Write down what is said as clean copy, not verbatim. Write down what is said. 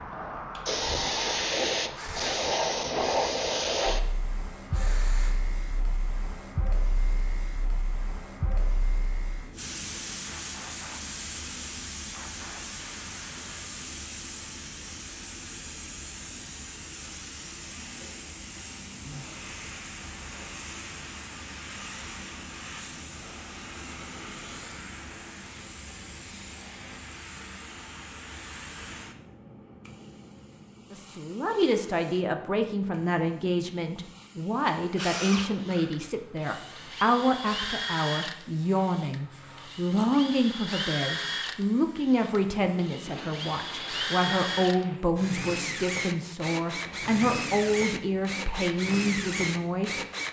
Slightest idea of breaking from that engagement. Why did that ancient lady sit there, hour after hour, yawning, longing for her bed, looking every 10 minutes at her watch, while her old bones were stiff and sore, and her old ears pained with the noise?